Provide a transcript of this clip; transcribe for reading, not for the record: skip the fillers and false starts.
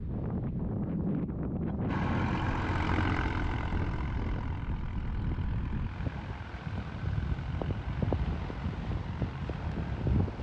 (no speech)